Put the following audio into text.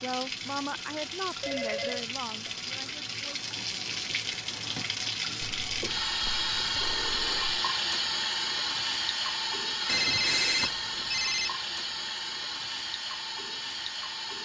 Well, Mama, I had not been there very long when I heard voices.